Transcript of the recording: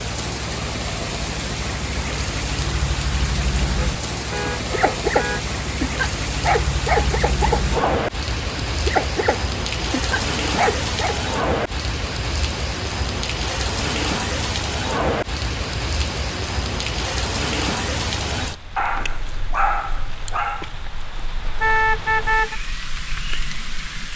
(no speech)